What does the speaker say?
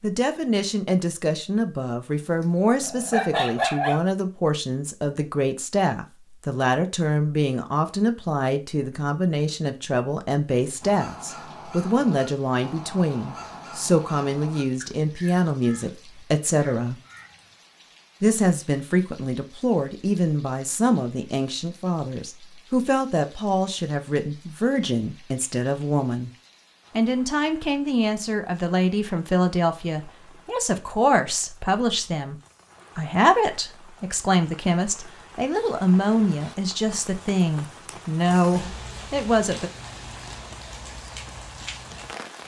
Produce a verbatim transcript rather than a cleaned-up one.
The definition and discussion above refer more specifically to one of the portions of the great staff, the latter term being often applied to the combination of treble and bass staffs, with one ledger line between, so commonly used in piano music, et cetera. This has been frequently deplored even by some of the ancient fathers, who felt that Paul should have written virgin instead of woman. And in time came the answer of the lady from Philadelphia, "Yes, of course, publish them." "I have it," exclaimed the chemist. "A little ammonia is just the thing." No, it wasn't the